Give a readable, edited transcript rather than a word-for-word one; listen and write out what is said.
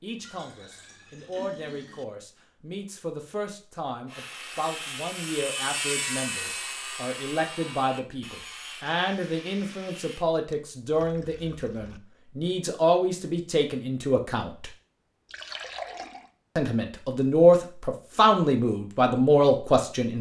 Each Congress, in ordinary course, meets for the first time about 1 year after its members are elected by the people, and the influence of politics during the interim needs always to be taken into account. Sentiment of the North profoundly moved by the moral question in